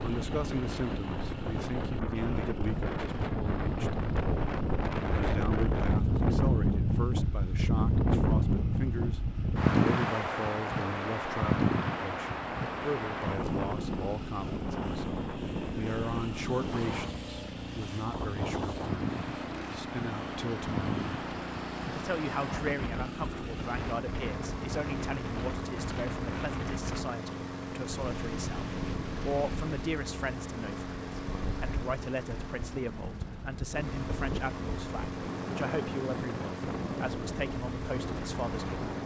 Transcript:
When discussing his symptoms, we think he began to get weaker just before we reached the pole. His downward path was accelerated first by the shock of his frostbitten fingers, and later by falls down a rough traveling way glacier, further by his loss of all confidence in himself. We are on short rations, with not very short time to spin out till tomorrow night. To tell you how dreary and uncomfortable the Vanguard appears is only telling you what it is to go from the pleasantest society to a solitary cell, or from the dearest friends to no friends, and to write a letter to Prince Leopold, and to send him the French Admiral's flag, which I hope you will agree with, as it was taken on the post of his father's command.